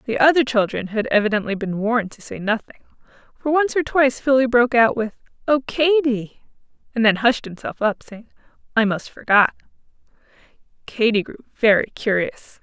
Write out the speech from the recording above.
The other children had evidently been warned to say nothing, for once or twice Philly broke out with, "Oh, Katie," and then hushed himself up, saying, "I most forgot." Katie grew very curious.